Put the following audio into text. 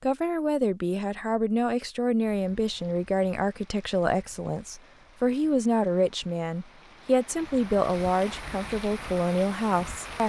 Governor Weatherby had harbored no extraordinary ambition regarding architectural excellence, for he was not a rich man. He had simply built a large, comfortable colonial house.